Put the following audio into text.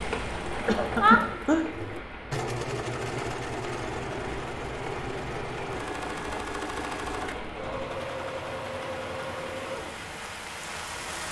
(no speech)